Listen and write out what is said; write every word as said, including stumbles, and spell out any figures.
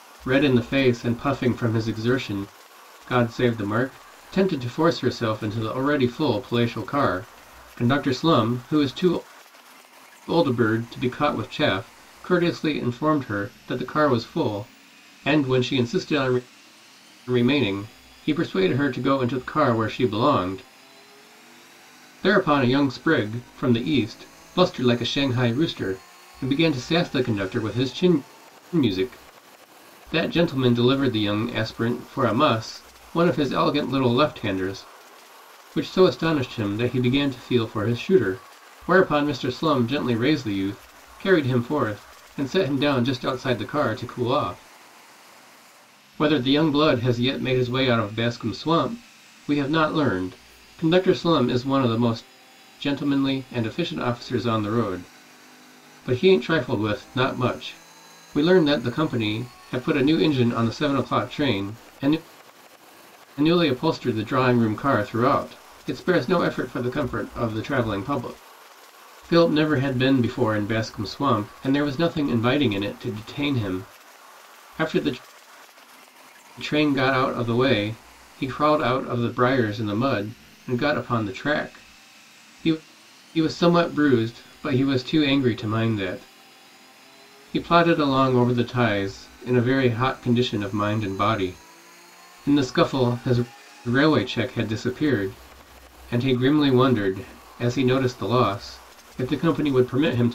Red in the face and puffing from his exertion, God save the mark, attempted to force herself into the already full palatial car, and Doctor Slum, who was too old a bird to be caught with chaff, courteously informed her that the car was full, and when she insisted on re remaining, he persuaded her to go into the car where she belonged. Thereupon a young sprig from the east blustered like a Shanghai rooster, and began to sass the conductor with his chin music. That gentleman delivered the young aspirant for a muss, one of his elegant little left-handers, which so astonished him that he began to feel for his shooter, whereupon Mister Slum gently raised the youth, carried him forth, and set him down just outside the car to cool off. Whether the young blood has yet made his way out of Bascom's swamp, we have not learned. Conductor Slum is one of the most gentlemanly and efficient officers on the road, but he ain't trifled with, not much. We learned that the company have put a new engine on the seven o'clock train, and newly upholstered the drawing-room car throughout. It spares no effort for the comfort of the traveling public. Philip never had been before in Bascom Swamp, and there was nothing inviting in it to detain him. After the train got out of the way, he crawled out of the briars in the mud and got upon the track. He, he was somewhat bruised, but he was too angry to mind that. He plodded along over the ties in a very hot condition of mind and body. In the scuffle, his railway check had disappeared, and he grimly wondered, as he noticed the loss, if the company would permit him